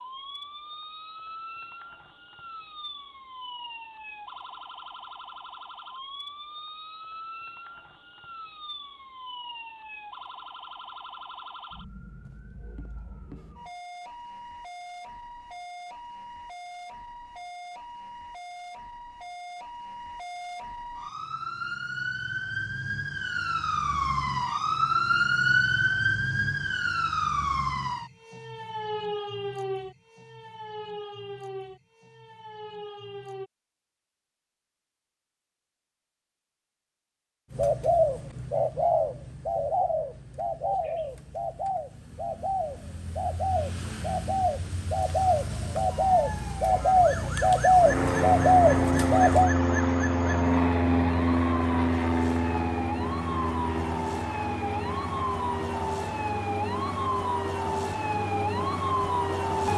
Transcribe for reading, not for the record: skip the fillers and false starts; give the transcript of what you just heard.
(no speech)